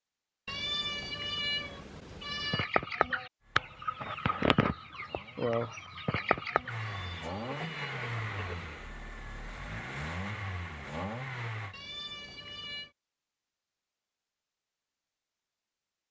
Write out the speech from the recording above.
Wow.